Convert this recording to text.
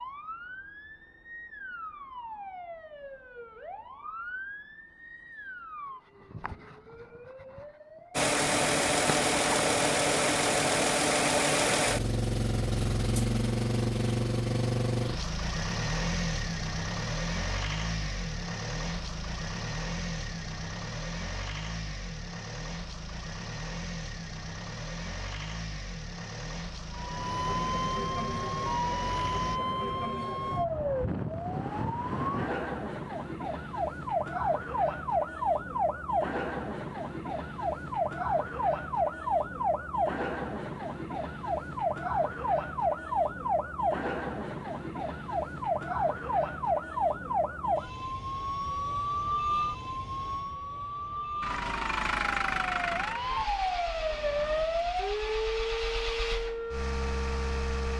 (no speech)